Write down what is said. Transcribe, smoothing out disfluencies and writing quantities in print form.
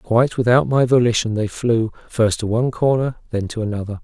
Quite without my volition they flew, first to one corner, then to another.